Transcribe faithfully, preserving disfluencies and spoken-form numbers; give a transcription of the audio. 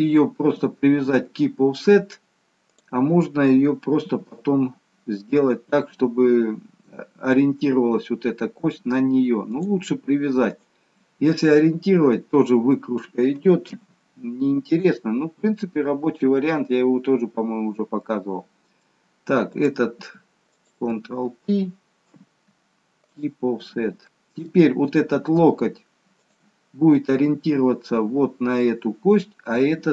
ее просто привязать keep offset, а можно ее просто потом сделать так, чтобы ориентировалась вот эта кость на нее. Ну, лучше привязать. Если ориентировать, тоже выкружка идет. Неинтересно. Ну, в принципе, рабочий вариант. Я его тоже, по-моему, уже показывал. Так, этот контрол-P. Keep offset. Теперь вот этот локоть будет ориентироваться вот на эту кость, а этот